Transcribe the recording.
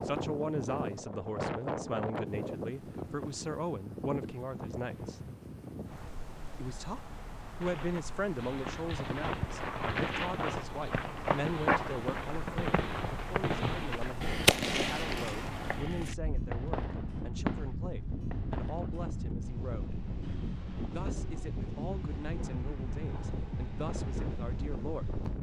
"Such a one as I," said the horseman, smiling good-naturedly, for it was Sir Owen, one of King Arthur's knights. It was Todd, who had been his friend among the trolls of the mountains, and with Todd was his wife. Men went to their work unafraid, the ponies hanging on the hills, the cattle rode, women sang at their work, and children played, and all blessed him as he rode. Thus is it with all good knights and noble dames, and thus was it with our dear Lord.